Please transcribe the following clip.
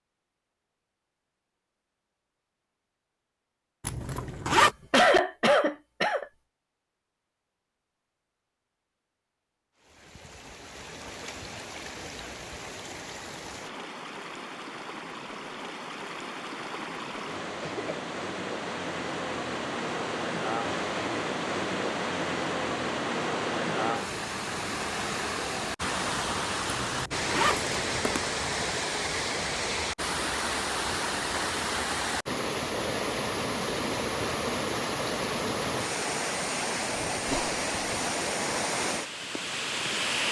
(no speech)